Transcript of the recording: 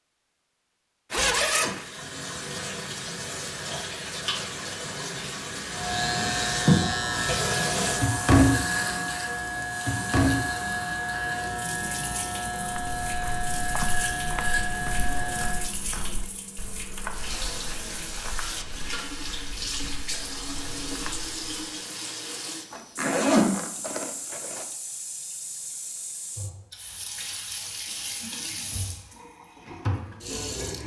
(no speech)